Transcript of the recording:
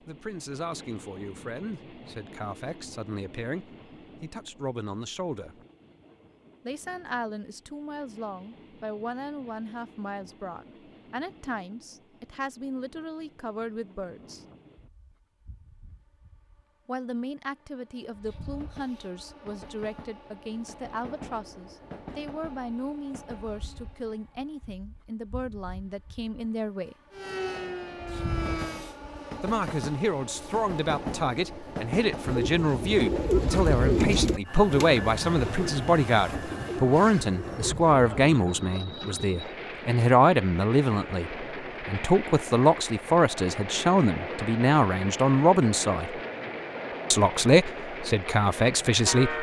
"The prince is asking for you, friend," said Carfax, suddenly appearing. He touched Robin on the shoulder. Laysan Island is 2 miles long by 1.5 miles broad, and at times it has been literally covered with birds. While the main activity of the plume hunters was directed against the albatrosses, they were by no means averse to killing anything in the bird line that came in their way. The markers and heralds thronged about the target and hid it from the general view until they were impatiently pulled away by some of the prince's bodyguard. For Warrington, the squire of Gamel's man, was there, and had eyed him malevolently, and talk with the Locksley foresters had shown them to be now ranged on Robin's side. "Locksley," said Carfax viciously,